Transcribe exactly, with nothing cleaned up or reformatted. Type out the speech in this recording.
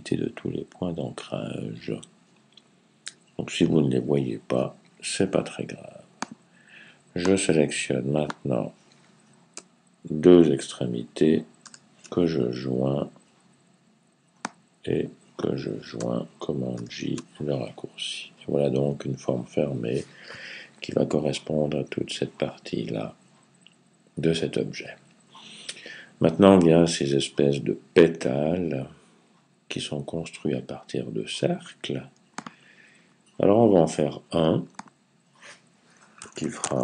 de tous les points d'ancrage. Donc si vous ne les voyez pas, c'est pas très grave. Je sélectionne maintenant deux extrémités que je joins et que je joins, commande J, le raccourci. Et voilà donc une forme fermée qui va correspondre à toute cette partie-là de cet objet. Maintenant vient ces espèces de pétales qui sont construits à partir de cercles. Alors on va en faire un qui fera